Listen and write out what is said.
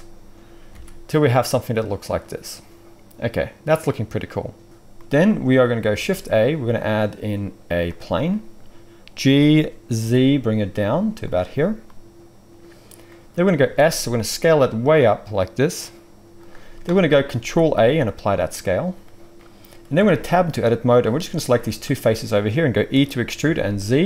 till we have something that looks like this. Okay, that's looking pretty cool. Then we are going to go Shift A, we're going to add in a plane. G, Z, bring it down to about here. Then we're going to go S, we're going to scale it way up like this. Then we're going to go Control A and apply that scale. And then we're going to tab into edit mode and we're just going to select these two faces over here and go E to extrude and Z